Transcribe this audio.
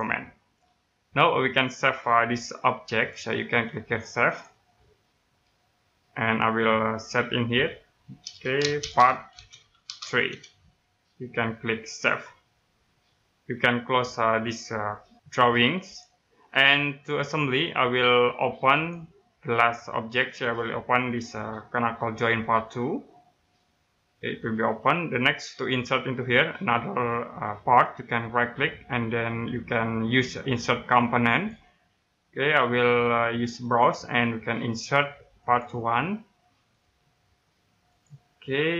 command. Now we can save this object, so you can click here save, and I will set in here, okay, part 3. You can click save. You can close these drawings, and to assembly I will open the last object. So I will open this canonical join part 2. It will be open. The next, to insert into here another part, you can right click and then you can use insert component. Okay, I will use browse and we can insert part 1. Okay.